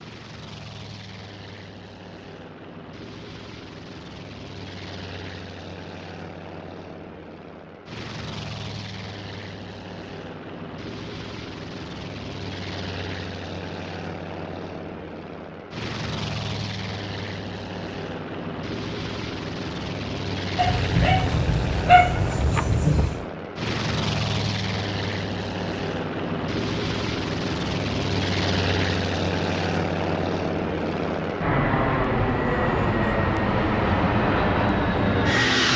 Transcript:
(no speech)